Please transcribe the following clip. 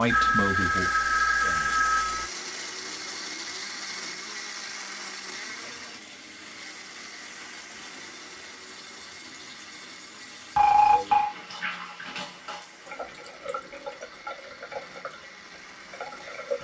white mobile.